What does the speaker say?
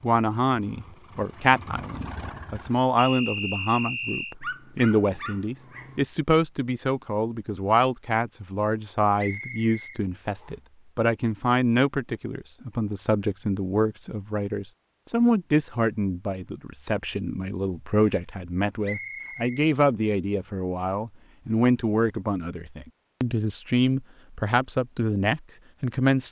Guanahani, or Cat Island, a small island of the Bahama group in the West Indies, is supposed to be so called because wild cats of large size used to infest it, but I can find no particulars upon the subjects in the works of writers. Somewhat disheartened by the reception my little project had met with, I gave up the idea for a while and went to work upon other things. Into the stream, perhaps up to the neck, and commenced